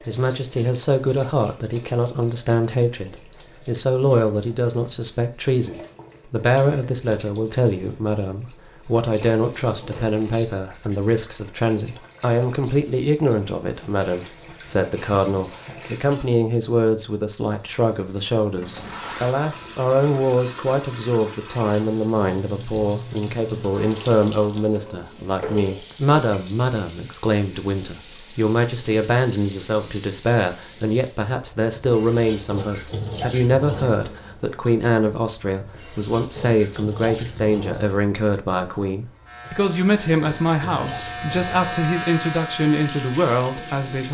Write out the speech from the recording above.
His Majesty has so good a heart that he cannot understand hatred, is so loyal that he does not suspect treason. The bearer of this letter will tell you, madame, what I dare not trust to pen and paper, and the risks of transit. I am completely ignorant of it, madam, said the cardinal, accompanying his words with a slight shrug of the shoulders. Alas, our own wars quite absorb the time and the mind of a poor, incapable, infirm old minister like me. Madam, exclaimed De Winter, your Majesty abandons yourself to despair, and yet perhaps there still remains some hope. Have you never heard that Queen Anne of Austria was once saved from the greatest danger ever incurred by a queen? Because you met him at my house, just after his introduction into the world, as they